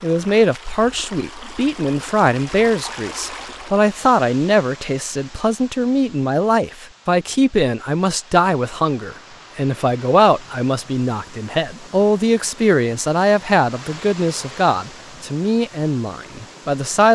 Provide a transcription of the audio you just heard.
It was made of parched wheat, beaten and fried in bear's grease, but I thought I never tasted pleasanter meat in my life. If I keep in, I must die with hunger, and if I go out, I must be knocked in head. Oh, the experience that I have had of the goodness of God to me and mine. By the side